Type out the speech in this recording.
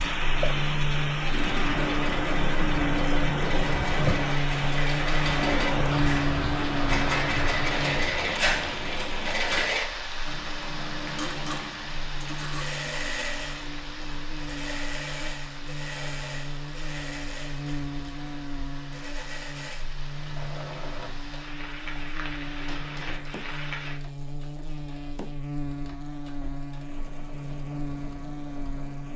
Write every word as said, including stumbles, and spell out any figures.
(no speech)